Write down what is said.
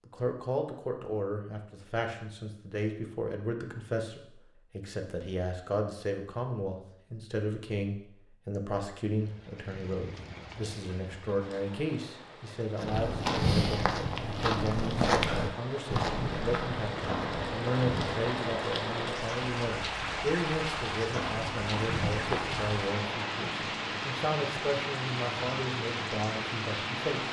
The clerk called the court to order after the fashion since the days before Edward the Confessor, except that he asked God to save a commonwealth instead of a king, and the prosecuting attorney wrote, "This is an extraordinary case," he said out loud. Examining the conversation, let them have time, and learn of the trades about what one was already known. Very much was written off my mother's household for our warrant features, and found expression in my father's most broad and dusty face.